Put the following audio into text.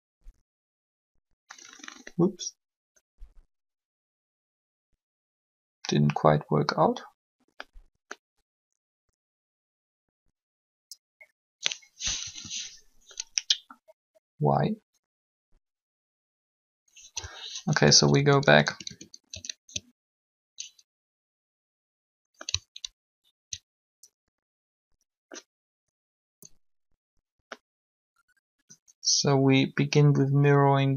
Whoops. Didn't quite work out. Why? Okay, so we go back. So we begin with mirroring